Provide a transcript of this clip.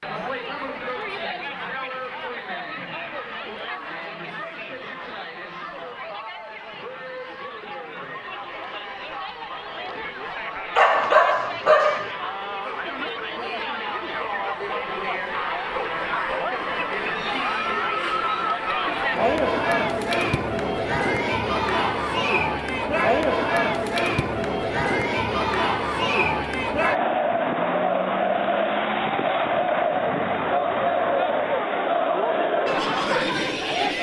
(no speech)